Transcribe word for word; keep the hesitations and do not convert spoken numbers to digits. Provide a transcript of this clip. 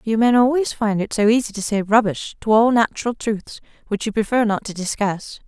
You men always find it so easy to say rubbish to all natural truths which you prefer not to discuss.